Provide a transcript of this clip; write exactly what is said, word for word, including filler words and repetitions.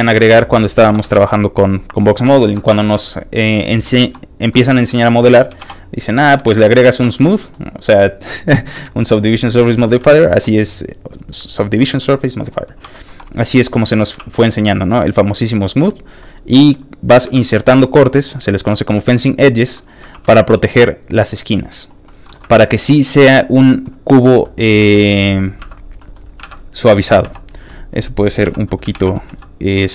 agregar cuando estábamos trabajando con, con Box Modeling. Cuando nos eh, empiezan a enseñar a modelar, dicen, ah, pues le agregas un smooth, o sea, un Subdivision Surface Modifier, así es, Subdivision Surface Modifier. Así es como se nos fue enseñando, ¿no? El famosísimo smooth. Y vas insertando cortes, se les conoce como fencing edges, para proteger las esquinas, para que sí sea un cubo eh, suavizado. Eso puede ser un poquito... Eh,